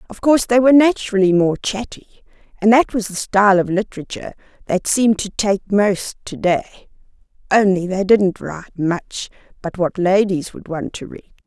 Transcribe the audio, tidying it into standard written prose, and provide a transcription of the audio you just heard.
Of course, they were naturally more chatty, and that was the style of literature that seemed to take most today. Only they didn't write much but what ladies would want to read.